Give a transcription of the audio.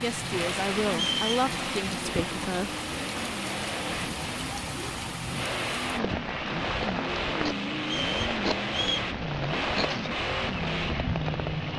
Yes, dears, I will. I love getting to speak with her.